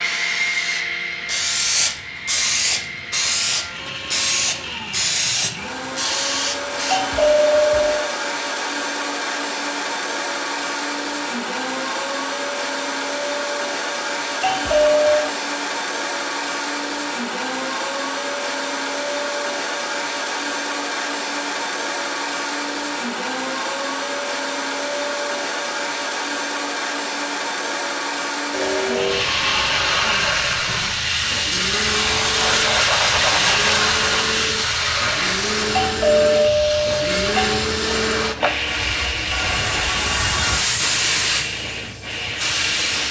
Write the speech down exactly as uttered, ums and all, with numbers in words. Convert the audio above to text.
(no speech)